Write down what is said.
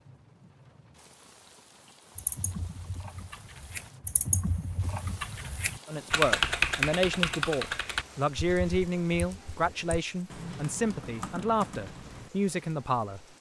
On its work, and the nation is debauched. Luxuriant evening meal, gratulation, and sympathy and laughter. Music in the parlour.